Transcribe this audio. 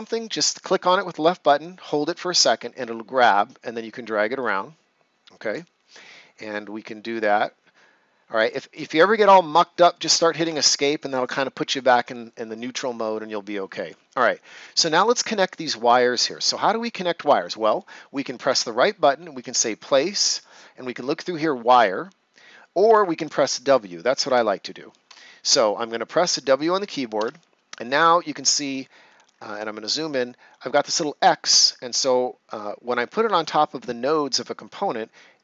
something, just click on it with the left button, hold it for a second, and it'll grab, and then you can drag it around. Okay, and we can do that. All right, if you ever get all mucked up, just start hitting escape, and that'll kind of put you back in the neutral mode, and you'll be okay. All right, so now let's connect these wires here. So how do we connect wires? Well, we can press the right button, and we can say place, and we can look through here, wire, or we can press W. That's what I like to do. So I'm going to press the W on the keyboard, and now you can see, and I'm going to zoom in, I've got this little X, and so when I put it on top of the nodes of a component,